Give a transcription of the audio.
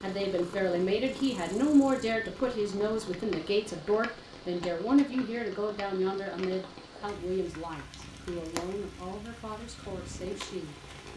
Had they been fairly mated, he had no more dared to put his nose within the gates of Dort than dare one of you here to go down yonder amid Count William's lines, who alone of all her father's court, save she,